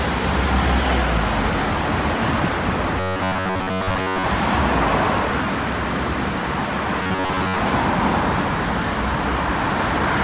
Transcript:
(no speech)